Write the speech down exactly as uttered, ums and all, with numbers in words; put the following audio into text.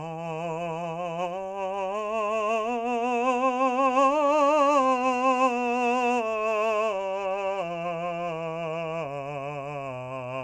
(no speech)